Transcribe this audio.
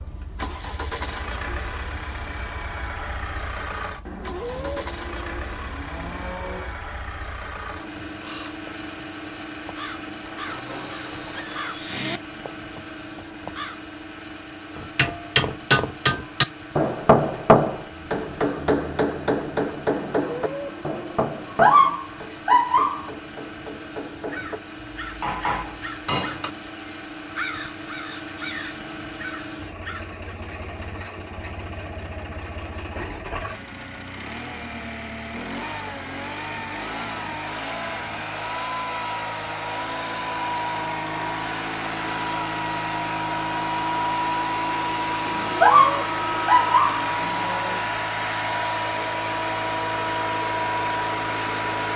(no speech)